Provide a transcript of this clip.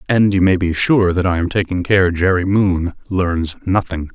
And you may be sure that I am taking care Jerry Moon learns nothing.